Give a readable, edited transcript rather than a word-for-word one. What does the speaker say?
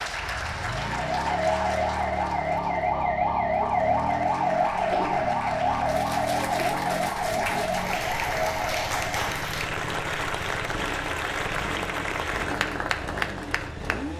(no speech)